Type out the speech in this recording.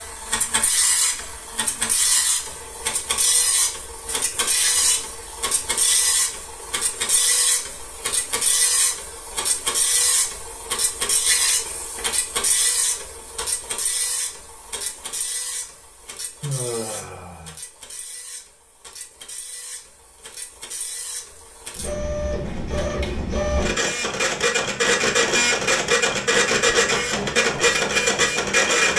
(no speech)